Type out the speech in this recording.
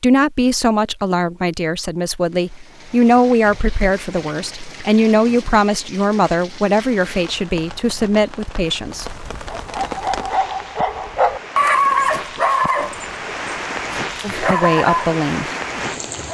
"Do not be so much alarmed, my dear," said Miss Woodley. "You know we are prepared for the worst, and you know you promised your mother, whatever your fate should be, to submit with patience." The way up the lane.